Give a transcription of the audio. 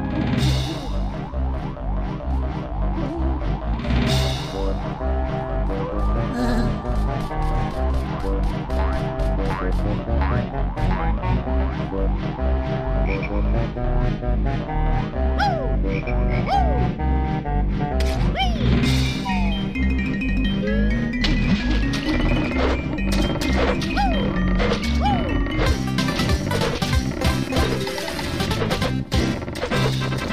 (no speech)